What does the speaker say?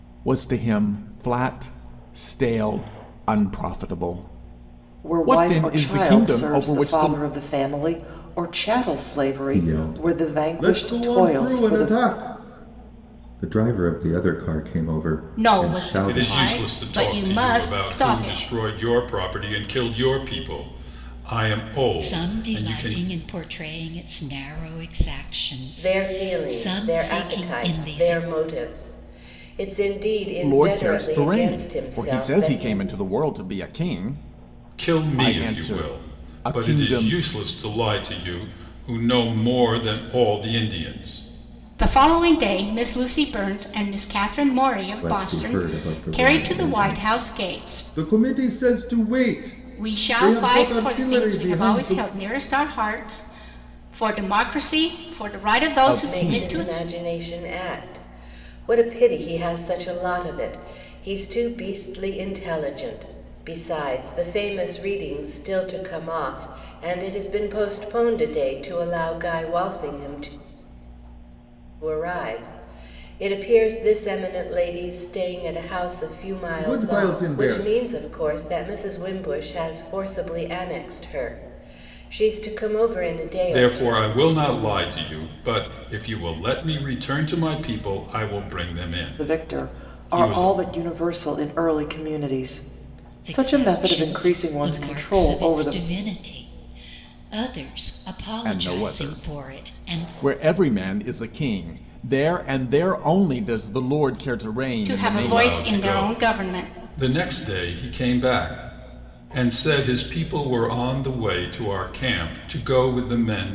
was to him flat, stale, unprofitable. Where what wife or child serves the father of the family, or chattel slavery, where the vanquished toils for the... The driver of the other car came over. No, Mr. It is useless to talk to you about who destroyed your property and killed your people. I am old. Some delighting in portraying its narrow exactions. Their feelings, some their appetites, their motives. It's indeed inveterately against himself. For he says he came into the world to be a king. Kill me if you will, but it is useless to lie to you who know more than all the Indians. The following day, Miss Lucy Burns and Miss Catherine Morey of Boston carried to the White House gates. The committee says to wait. We shall fight for the things we have always held nearest our hearts, for democracy, for the right of those who submit to it. Imagination act. What a pity he has such a lot of it. He's too beastly intelligent. Besides, the famous reading's still to come off, and it has been postponed a day to allow Guy Walsingham to arrive. It appears this eminent lady's staying at a house a few miles off, which means, of course, that Mrs. Wimbush has forcibly annexed her. She's to come over in a day or two. Therefore, I will not lie to you, but if you will let me return to my people, I will bring them in. The victor are all but universal in early communities. Such a method of increasing one's control over the divinity. Others apologizing for it, and where every man is a king, there and there only does the Lord care to reign. To have a voice in their own government. The next day he came back and said his people were on the way to our camp to go with the men